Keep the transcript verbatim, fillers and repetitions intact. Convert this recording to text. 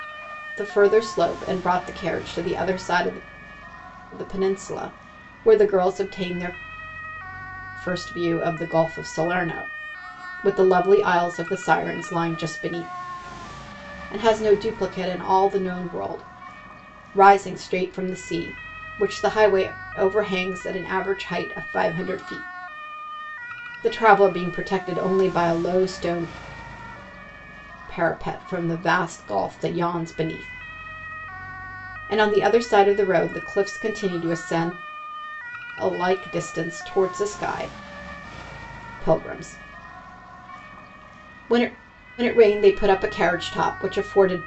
the further slope and brought the carriage to the other side of the, the peninsula, where the girls obtained their first view of the Gulf of Salerno, with the lovely Isles of the Sirens lying just beneath, and has no duplicate in all the known world, rising straight from the sea, which the highway overhangs at an average height of five hundred feet, the traveler being protected only by a low stone parapet from the vast gulf that yawns beneath. And on the other side of the road the cliffs continue to ascend a like distance towards the sky. Pilgrims. When it, when it rained they put up a carriage top, which afforded